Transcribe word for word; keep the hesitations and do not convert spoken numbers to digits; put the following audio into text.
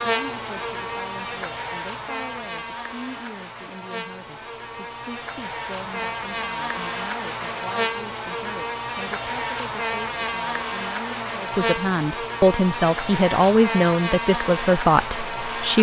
During the push to the silent rocks and they far away at the keen ear of the Indian harbour, his quick feet brought him back in time, and he acknowledged that wise reach and courage, and because of his escape to God, reminded how help was at hand, told himself he had always known that this was her thought.